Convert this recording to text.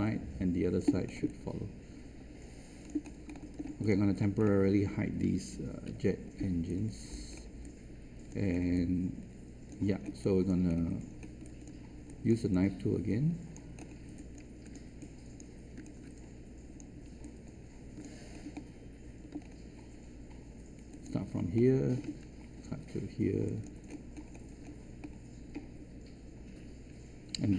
and the other side should follow. Okay, I'm going to temporarily hide these jet engines, and yeah, so we're going to use the knife tool again. Start from here, cut to here, and